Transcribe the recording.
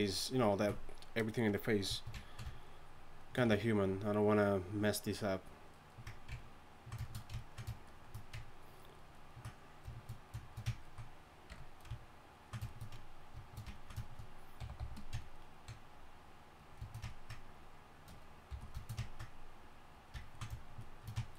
is, you know, that everything in the face. Kinda human. I don't wanna mess this up.